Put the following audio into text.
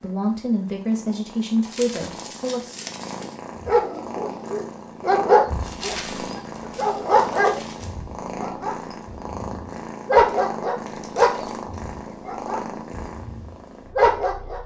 The wanton and vigorous vegetation quivered, full of